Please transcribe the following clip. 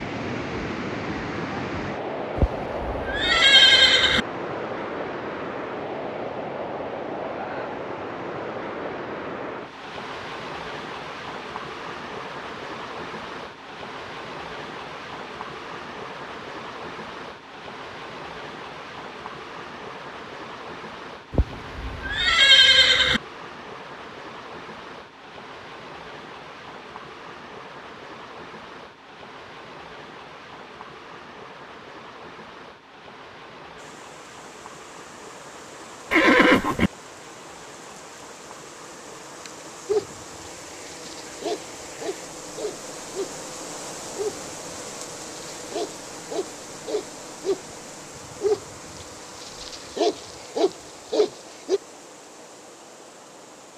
(no speech)